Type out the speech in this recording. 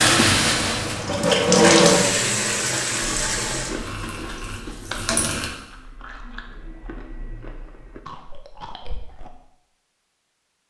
(no speech)